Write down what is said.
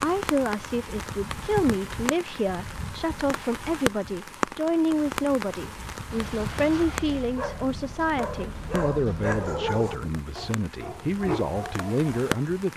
I feel as if it would kill me to live here, shut off from everybody, joining with nobody, with no friendly feelings or society. No other available shelter in the vicinity, he resolved to linger under the